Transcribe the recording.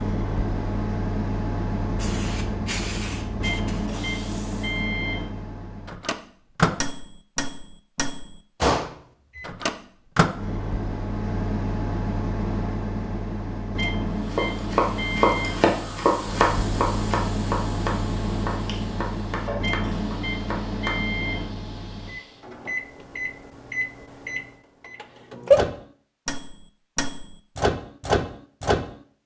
(no speech)